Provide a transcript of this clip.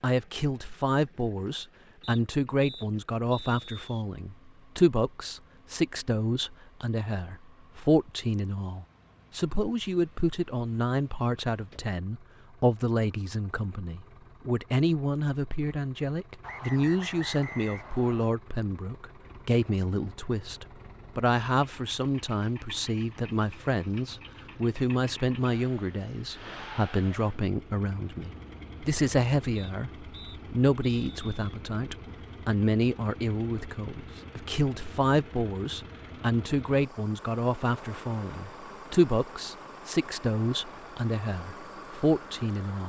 I have killed 5 boars, and 2 great ones got off after falling, 2 bucks, 6 does, and a hare, 14 in all. Suppose you had put it on 9 parts out of 10 of the ladies in company. Would any one have appeared angelic? The news you sent me of poor Lord Pembroke gave me a little twist, but I have for some time perceived that my friends, with whom I spent my younger days, have been dropping around me. This is a heavy hour. Nobody eats with appetite, and many are ill with colds. I've killed 5 boars, and 2 great ones got off after falling, 2 bucks, 6 does, and a hare, 14 in all.